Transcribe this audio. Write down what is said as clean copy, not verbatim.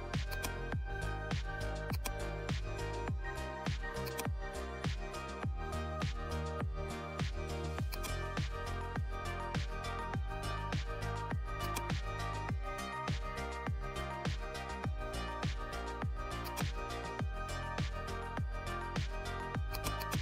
(no speech)